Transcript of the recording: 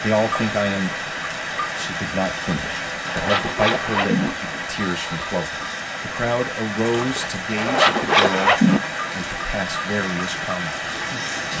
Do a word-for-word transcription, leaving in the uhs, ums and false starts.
They all think I am..." She could not finish, but had to bite her lip to keep the tears from flowing. The crowd arose to gaze at the girl and to pass various comments.